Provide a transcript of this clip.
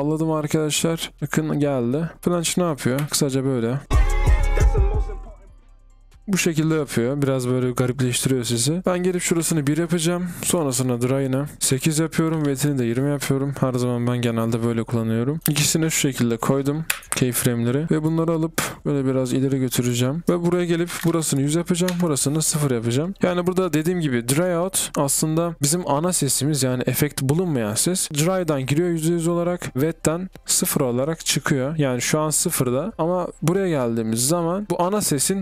Salladım arkadaşlar. Yakın geldi. Flanch ne yapıyor? Kısaca böyle. Bu şekilde yapıyor. Biraz böyle garipleştiriyor sizi. Ben gelip şurasını 1 yapacağım. Sonrasında dry'ına 8 yapıyorum. Wet'ini de 20 yapıyorum. Her zaman ben genelde böyle kullanıyorum. İkisini şu şekilde koydum. Keyframe'leri. Ve bunları alıp böyle biraz ileri götüreceğim. Ve buraya gelip burasını 100 yapacağım. Burasını 0 yapacağım. Yani burada dediğim gibi dry out aslında bizim ana sesimiz, yani efekt bulunmayan ses. Dry'dan giriyor %100 olarak. Wet'ten 0 olarak çıkıyor. Yani şu an 0'da. Ama buraya geldiğimiz zaman bu ana sesin